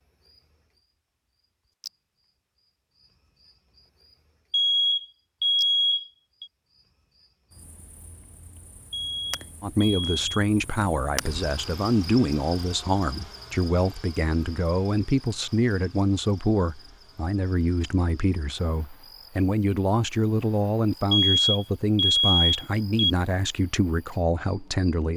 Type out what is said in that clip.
Me of the strange power I possessed of undoing all this harm. Your wealth began to go, and people sneered at one so poor. I never used my Peter so. And when you'd lost your little all and found yourself a thing despised, I need not ask you to recall how tenderly